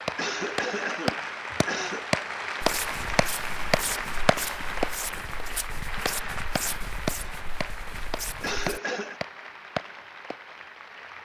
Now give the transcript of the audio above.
(no speech)